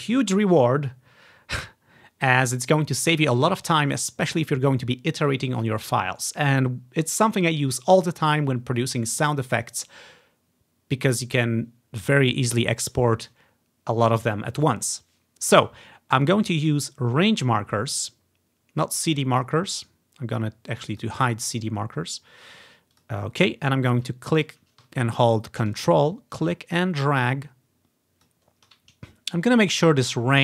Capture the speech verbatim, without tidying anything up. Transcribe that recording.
huge reward, as it's going to save you a lot of time, especially if you're going to be iterating on your files. And it's something I use all the time when producing sound effects, because you can very easily export a lot of them at once. So I'm going to use range markers, not C D markers. I'm going to actually to hide C D markers. Okay, and I'm going to click and hold Control, click and drag. I'm going to make sure this range